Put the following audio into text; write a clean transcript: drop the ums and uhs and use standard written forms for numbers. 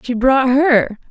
She brought her.